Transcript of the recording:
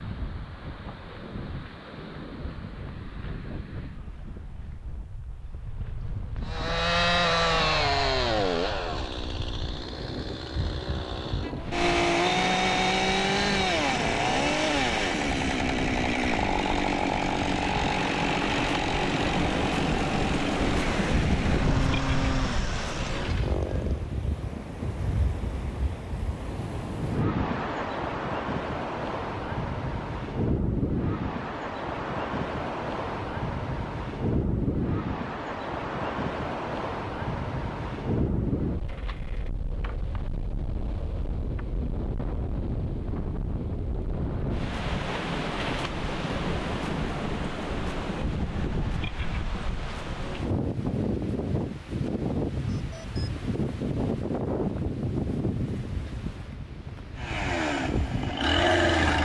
(no speech)